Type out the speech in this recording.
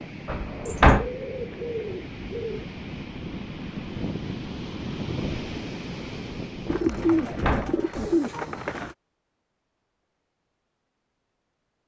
(no speech)